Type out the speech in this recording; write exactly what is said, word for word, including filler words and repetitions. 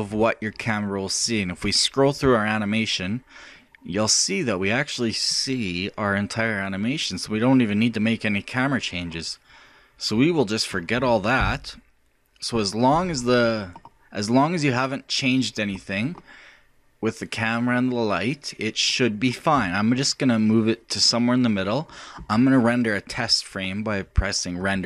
of what your camera will see. And if we scroll through our animation, you'll see that we actually see our entire animation, so we don't even need to make any camera changes. So we will just forget all that. So as long as the as long as you haven't changed anything with the camera and the light, it should be fine. I'm just gonna move it to somewhere in the middle. I'm gonna render a test frame by pressing render